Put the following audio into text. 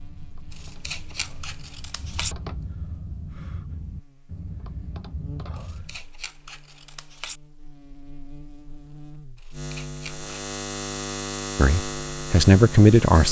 Has never committed arson.